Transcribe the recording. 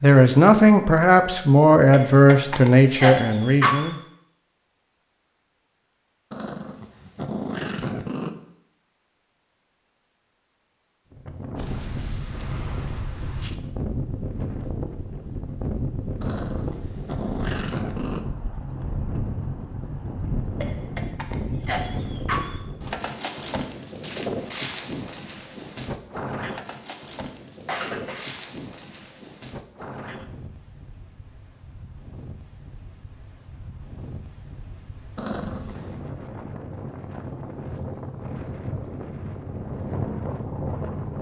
There is nothing perhaps more adverse to nature and reason